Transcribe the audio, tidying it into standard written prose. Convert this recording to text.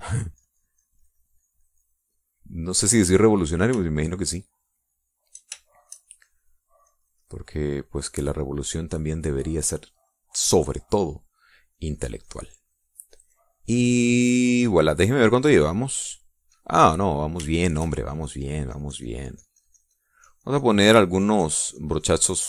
No sé si decir revolucionario, pues me imagino que sí. Porque pues que la revolución también debería ser sobre todo intelectual. Y voilà, déjenme ver cuánto llevamos. Ah, no, vamos bien, hombre, vamos bien. Vamos a poner algunos brochazos